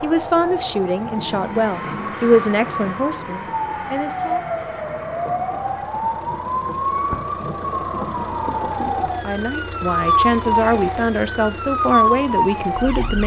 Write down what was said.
He was fond of shooting and shot well. He was an excellent horseman, and his talk by night. Why, chances are we found ourselves so far away that we concluded to